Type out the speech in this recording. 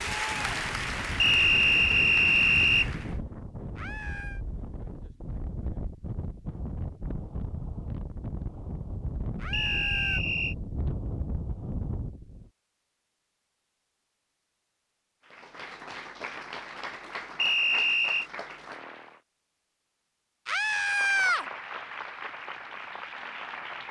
(no speech)